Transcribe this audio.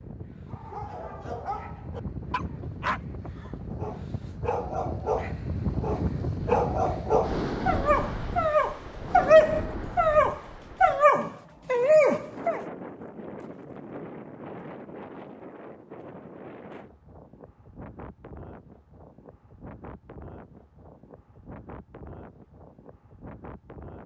(no speech)